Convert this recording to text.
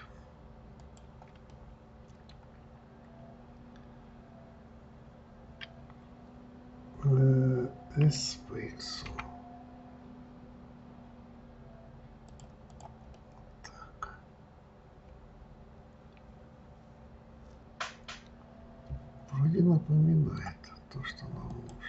This week, so так. Вроде напоминает то, что нам нужно.